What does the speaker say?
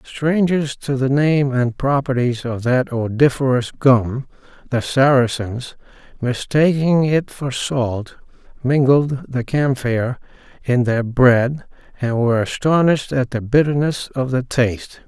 Strangers to the name and properties of that odoriferous gum, the Saracens, mistaking it for salt, mingled the camphor in their bread, and were astonished at the bitterness of the taste.